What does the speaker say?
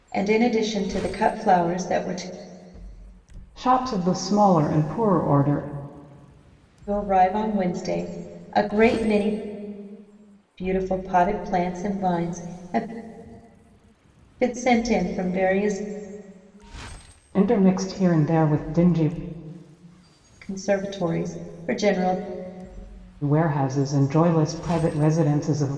and in addition to the cut flowers that were to shops of the smaller and poorer order to arrive on Wednesday, a great many beautiful potted plants and vines have been sent in from various, intermixed here and there with dingy conservatories for general warehouses and joyless private residences of